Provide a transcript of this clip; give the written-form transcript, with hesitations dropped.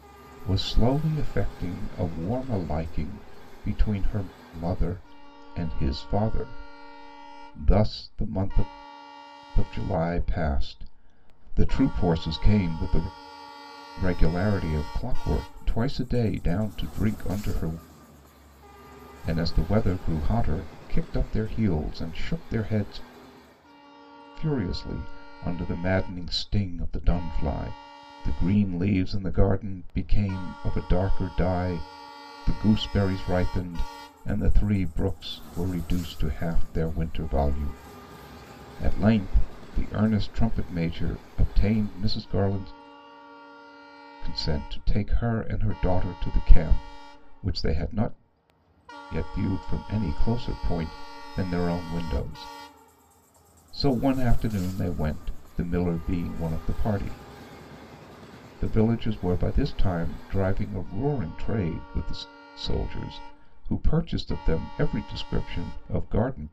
was slowly effecting a warmer liking between her mother and his father. Thus the month of July passed. The troop horses came with the regularity of clockwork twice a day down to drink under her, and as the weather grew hotter, kicked up their heels and shook their heads furiously under the maddening sting of the dun-fly. The green leaves in the garden became of a darker dye, the gooseberries ripened, and the 3 brooks were reduced to half their winter volume. At length the earnest trumpet major obtained Mrs. Garland's consent to take her and her daughter to the camp, which they had not yet viewed from any closer point than their own windows. So one afternoon they went, the miller being one of the party. The villagers were by this time driving a roaring trade with the soldiers, who purchased of them every description of garden